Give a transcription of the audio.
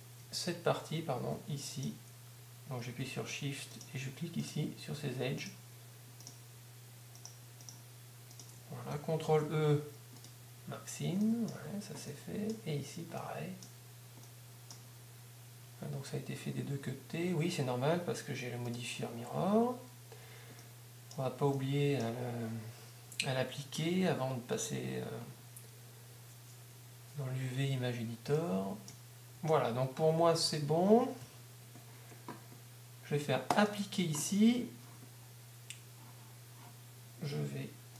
cette partie, pardon, ici. Donc j'appuie sur Shift et je clique ici sur ces edges. Voilà, CTRL E, Maxime, ouais, ça c'est fait. Et ici pareil. Donc ça a été fait des deux côtés. Oui, c'est normal parce que j'ai le modifier mirror. On va pas oublier à l'appliquer avant de passer dans l'UV Image Editor. Voilà, donc pour moi c'est bon. Je vais faire appliquer ici. Je vais